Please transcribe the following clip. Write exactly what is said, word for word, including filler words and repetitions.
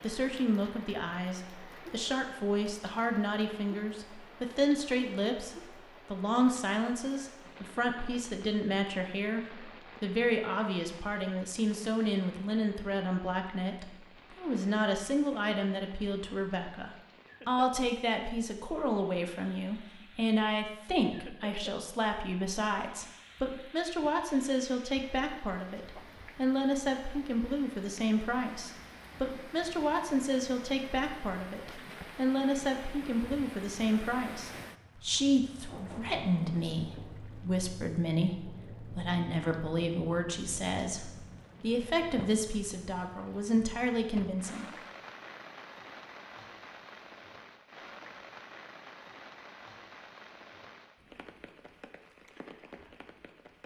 The searching look of the eyes, the sharp voice, the hard knotty fingers, the thin straight lips, the long silences, the front piece that didn't match her hair, the very obvious parting that seemed sewn in with linen thread on black net. There was not a single item that appealed to Rebecca. I'll take that piece of coral away from you, and I think I shall slap you besides. But Mister Watson says he'll take back part of it, and let us have pink and blue for the same price. But Mister Watson says he'll take back part of it, and let us have pink and blue for the same price. She threatened me, whispered Minnie, but I never believe a word she says. The effect of this piece of doggerel was entirely convincing.